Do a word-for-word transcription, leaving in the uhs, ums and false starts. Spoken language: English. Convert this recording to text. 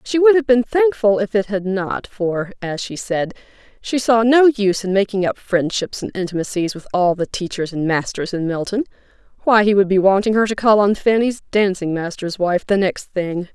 She would have been thankful if it had not, for, as she said, she saw no use in making up friendships and intimacies with all the teachers and masters in Milton. Why, he would be wanting her to call on Fanny's dancing-master's wife the next thing.